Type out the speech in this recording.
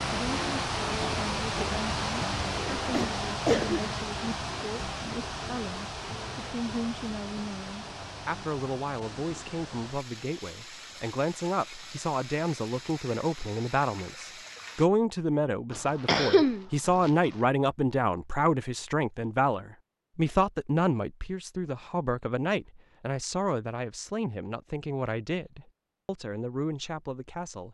After a little while, a voice came from above the gateway, and glancing up, he saw a damsel looking through an opening in the battlements. Going to the meadow beside the ford, he saw a knight riding up and down, proud of his strength and valor. Methought that none might pierce through the hauberk of a knight, and I sorrow that I have slain him, not thinking what I did. Altar in the ruined chapel of the castle,